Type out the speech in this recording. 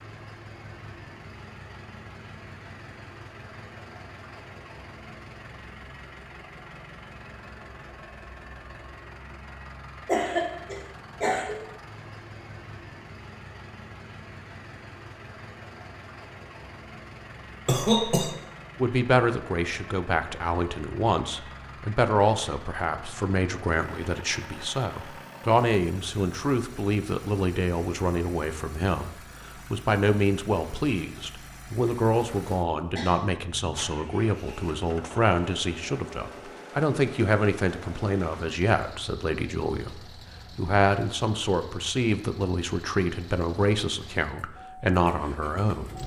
Would be better that Grace should go back to Allington at once, and better also, perhaps, for Major Grantley that it should be so. Don Ames, who in truth believed that Lily Dale was running away from him, was by no means well pleased, and when the girls were gone did not make himself so agreeable to his old friend as he should have done. "I don't think you have anything to complain of as yet," said Lady Julia, who had in some sort perceived that Lily's retreat had been on Grace's account and not on her own.